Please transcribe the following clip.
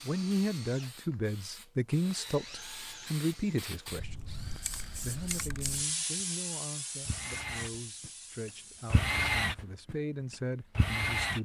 When he had dug 2 beds, the king stopped and repeated his questions. The hermit again gave no answer, but rose, stretched out his hand for the spade, and said, as he stood